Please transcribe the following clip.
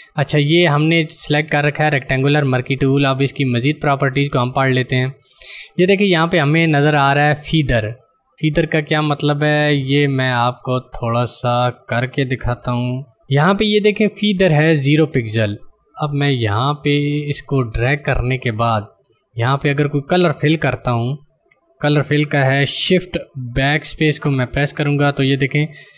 अच्छा, ये हमने सेलेक्ट कर रखा है रेक्टेंगुलर मर्की टूल। अब इसकी मज़ीद प्रॉपर्टीज़ को हम पढ़ लेते हैं। ये देखिए यहाँ पे हमें नज़र आ रहा है फीदर। फीदर का क्या मतलब है ये मैं आपको थोड़ा सा करके दिखाता हूँ। यहाँ पे ये देखें फीदर है 0 पिक्सल। अब मैं यहाँ पे इसको ड्रैग करने के बाद यहाँ पे अगर कोई कलर फिल करता हूँ, कलर फिल का है शिफ्ट बैक स्पेस को मैं प्रेस करूँगा तो ये देखें